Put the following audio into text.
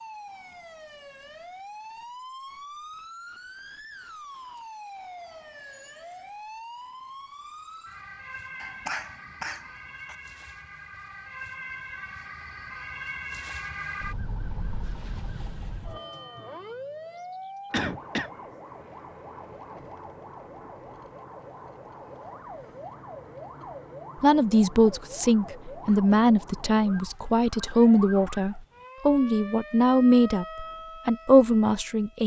None of these boats could sink, and the man of the time was quite at home in the water, only what now made up an overmastering